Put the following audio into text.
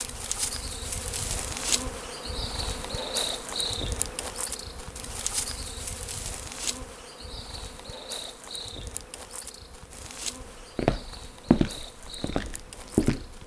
(no speech)